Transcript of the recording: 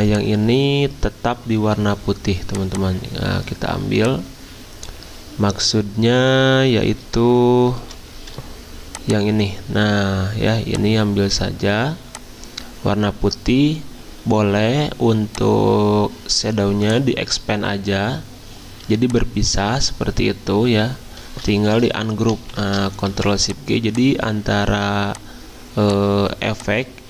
Yang ini tetap di warna putih teman-teman. Nah, kita ambil, maksudnya yaitu yang ini. Nah ya, ini ambil saja warna putih. Boleh untuk shadownya di expand aja, jadi berpisah seperti itu ya, tinggal di ungroup. Ctrl Shift G, jadi antara efek